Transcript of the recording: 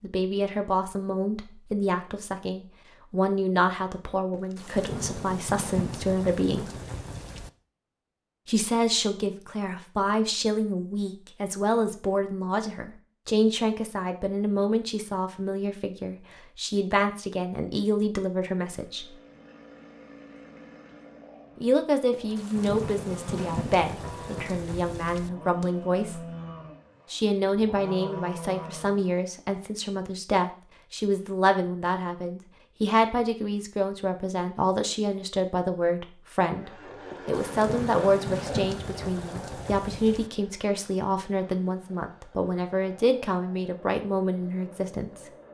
the baby at her bosom moaned in the act of sucking. One knew not how the poor woman could supply sustenance to another being. She says she'll give Clara 5 shillings a week, as well as board and lodge her. Jane shrank aside, but in a moment she saw a familiar figure. She advanced again and eagerly delivered her message. "You look as if you've no business to be out of bed," returned the young man in a grumbling voice. She had known him by name and by sight for some years, and since her mother's death, she was 11 when that happened. He had by degrees grown to represent all that she understood by the word friend. It was seldom that words were exchanged between them. The opportunity came scarcely oftener than once a month, but whenever it did come, it made a bright moment in her existence.